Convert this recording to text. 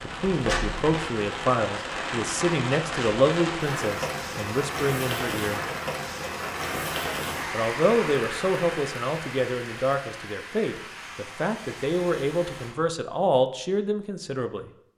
The queen looked reproachfully at Files, who was sitting next to the lovely princess and whispering in her ear. But although they were so helpless and altogether in the dark as to their fate, the fact that they were able to converse at all cheered them considerably.